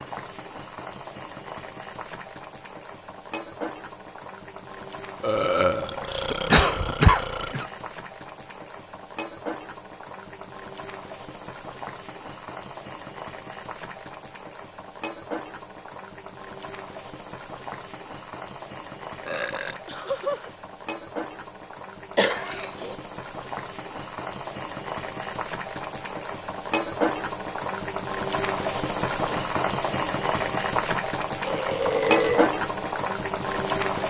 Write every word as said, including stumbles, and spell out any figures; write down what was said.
(no speech)